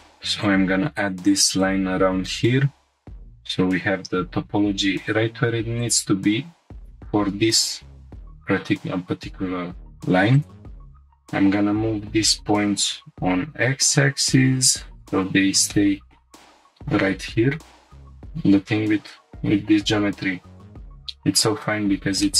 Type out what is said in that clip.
So I'm gonna add this line around here. So we have the topology right where it needs to be for this particular line. I'm gonna move these points on x-axis so they stay right here. The thing with this geometry, it's so fine because it's